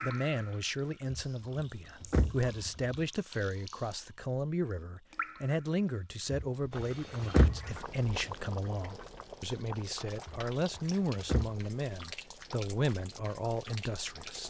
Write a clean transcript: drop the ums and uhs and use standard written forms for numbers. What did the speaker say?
The man was Shirley Ensign of Olympia, who had established a ferry across the Columbia River and had lingered to set over belated immigrants if any should come along. It may be said, are less numerous among the men, though women are all industrious.